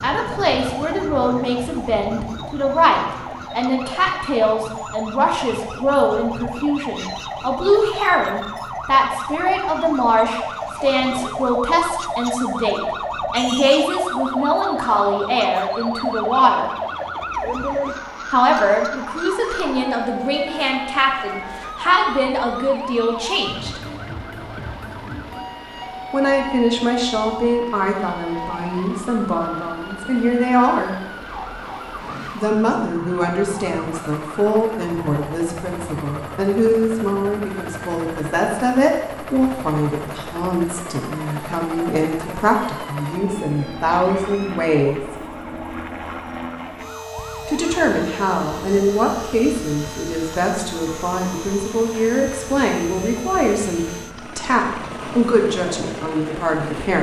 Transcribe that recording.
At a place where the road makes a bend to the right, and the cattails and rushes grow in profusion, a blue heron, that spirit of the marsh, stands grotesque and sedate, and gazes with melancholy air into the water. However, the crew's opinion of the green-hand captain had been a good deal changed. When I finished my shopping, I thought of buying some bonbons, and here they are. The mother who understands the full import of this principle, and whose mind becomes fully possessed of it, will find it constantly coming into practical use in 1,000 ways. To determine how and in what cases it is best to apply the principle here explained will require some tact and good judgment on the part of the parent.